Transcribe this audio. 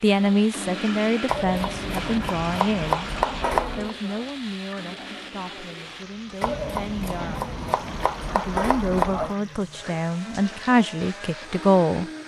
The enemy's secondary defense had been drawing in. There was no one near enough to stop him within those 10 yards. He leaned over for a touchdown and casually kicked a goal.